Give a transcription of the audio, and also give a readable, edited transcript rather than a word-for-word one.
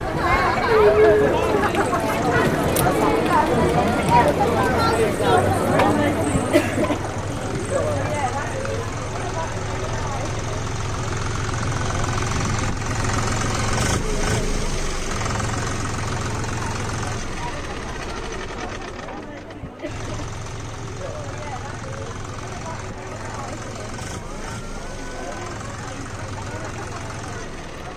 (no speech)